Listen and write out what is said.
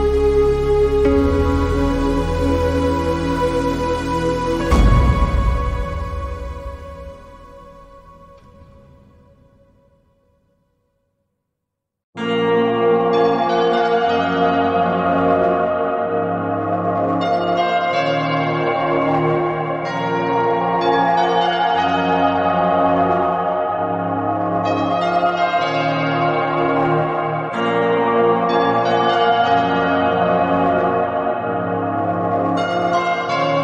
(no speech)